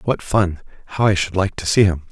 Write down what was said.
What fun! How I should like to see him.